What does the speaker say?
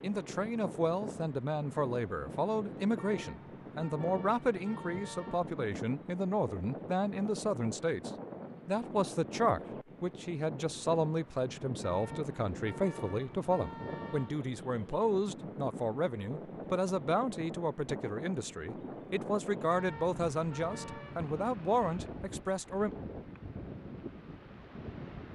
In the train of wealth and demand for labor followed immigration and the more rapid increase of population in the northern than in the southern states. That was the chart which he had just solemnly pledged himself to the country faithfully to follow. When duties were imposed, not for revenue, but as a bounty to a particular industry, it was regarded both as unjust and without warrant expressed or